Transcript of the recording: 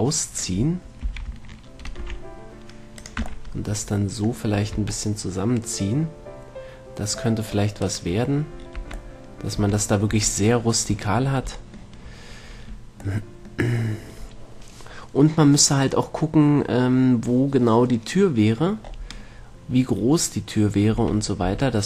ausziehen und das dann so vielleicht ein bisschen zusammenziehen. Das könnte vielleicht was werden, dass man das da wirklich sehr rustikal hat. Und man müsste halt auch gucken, wo genau die Tür wäre, wie groß die Tür wäre und so weiter. Das